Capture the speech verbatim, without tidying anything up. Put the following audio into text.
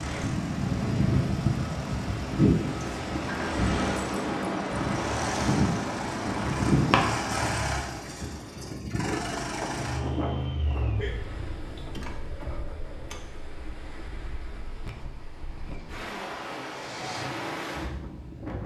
(no speech)